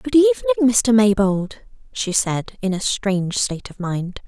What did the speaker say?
"Good evening, Mr. Maybold," she said, in a strange state of mind.